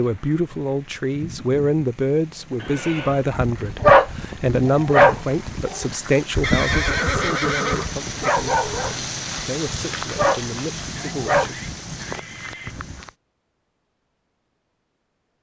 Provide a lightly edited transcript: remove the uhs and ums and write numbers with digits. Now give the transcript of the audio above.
There were beautiful old trees wherein the birds were busy by the hundred, and a number of quaint but substantial houses singularly comfortable. They were situated in the midst of the orchard.